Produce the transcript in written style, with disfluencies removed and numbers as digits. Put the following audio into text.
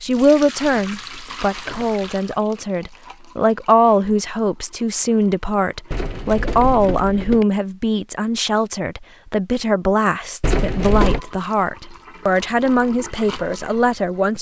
She will return, but cold and altered, like all whose hopes too soon depart, like all on whom have beat unsheltered the bitter blasts that blight the heart. George had among his papers a letter once